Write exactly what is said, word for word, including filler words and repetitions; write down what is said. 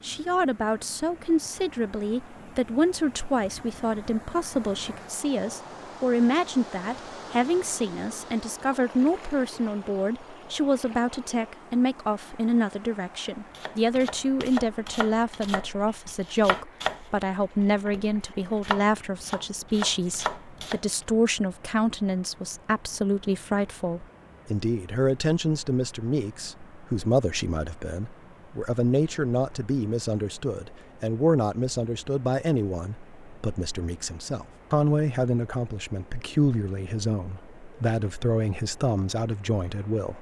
She yawed about so considerably that once or twice we thought it impossible she could see us, or imagined that, having seen us and discovered no person on board, she was about to tack and make off in another direction. The other two endeavored to laugh the matter off as a joke, but I hope never again to behold laughter of such a species. The distortion of countenance was absolutely frightful. Indeed, her attentions to Mister Meeks, whose mother she might have been, were of a nature not to be misunderstood, and were not misunderstood by anyone but Mister Meeks himself. Conway had an accomplishment peculiarly his own, that of throwing his thumbs out of joint at will.